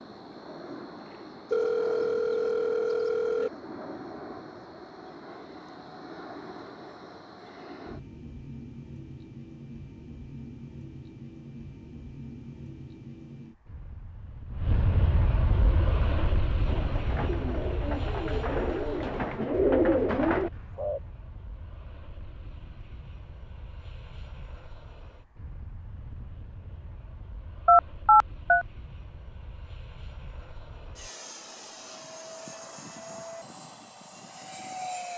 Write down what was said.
(no speech)